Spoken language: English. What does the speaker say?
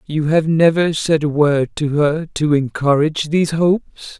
You have never said a word to her to encourage these hopes?